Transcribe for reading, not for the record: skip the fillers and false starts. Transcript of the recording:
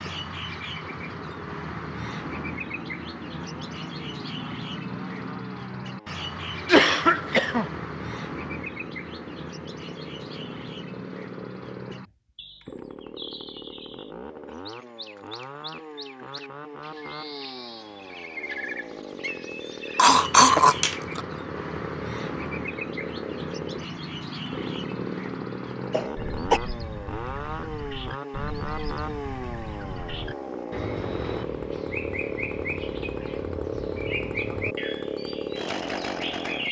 (no speech)